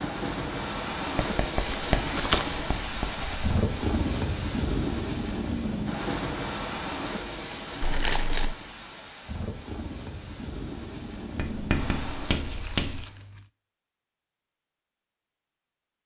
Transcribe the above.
(no speech)